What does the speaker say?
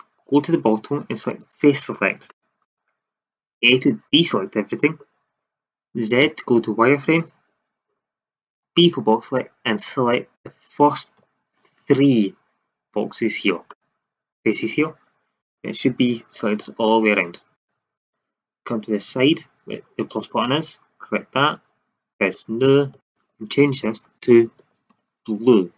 go to the bottom and select face select. A to deselect everything, Z to go to wireframe, B for box select, and select the first 3 boxes here, faces here. It should be selected all the way around. Come to the side where the plus button is, click that, press new, and change this to blue.